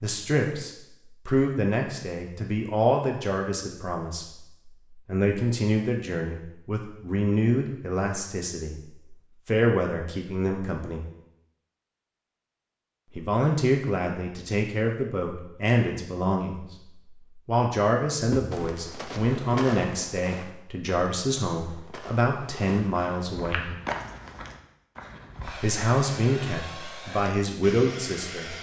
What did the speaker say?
The strips proved the next day to be all that Jarvis had promised, and they continued their journey with renewed elasticity, fair weather keeping them company. He volunteered gladly to take care of the boat and its belongings, while Jarvis and the boys went on the next day to Jarvis's home, about 10 miles away, his house being kept by his widowed sister